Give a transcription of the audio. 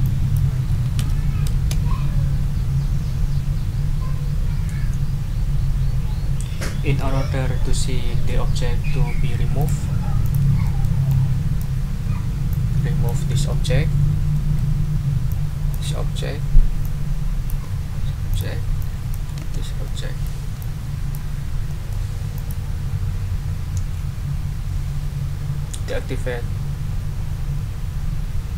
In order to see the object to be removed, remove this object, this object, this object. Deactivate